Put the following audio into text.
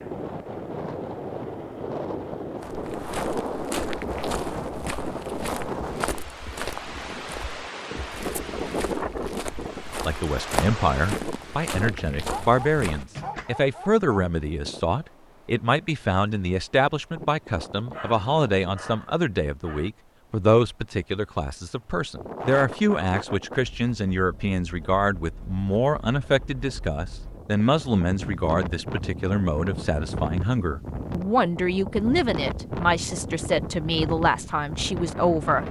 Like the Western Empire, by energetic barbarians. If a further remedy is sought, it might be found in the establishment by custom of a holiday on some other day of the week for those particular classes of person. There are few acts which Christians and Europeans regard with more unaffected disgust than Muslimans regard this particular mode of satisfying hunger. Wonder you can live in it, my sister said to me the last time she was over.